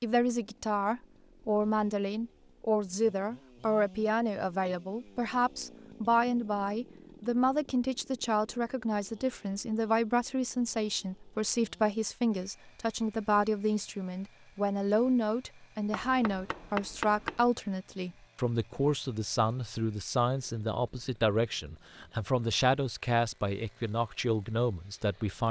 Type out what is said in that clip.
If there is a guitar, or mandolin, or zither, or a piano available, perhaps, by and by, the mother can teach the child to recognize the difference in the vibratory sensation perceived by his fingers touching the body of the instrument when a low note and a high note are struck alternately. From the course of the sun through the signs in the opposite direction, and from the shadows cast by equinoctial gnomons that we find